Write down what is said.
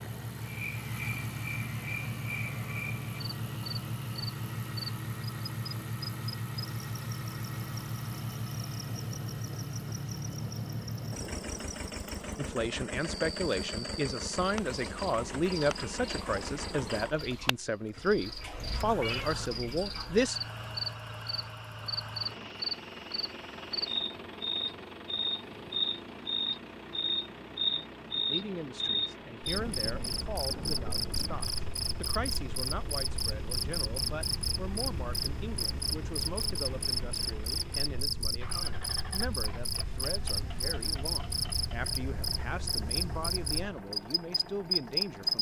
Inflation and speculation is assigned as a cause leading up to such a crisis as that of 1873, following our Civil War. Leading industries, and here and there a fall in the value of stock. The crises were not widespread or general, but were more marked in England, which was most developed industrially and in its money economy. Remember that the threads are very long. After you have passed the main body of the animal, you may still be in danger from